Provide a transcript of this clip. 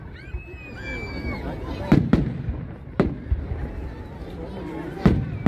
(no speech)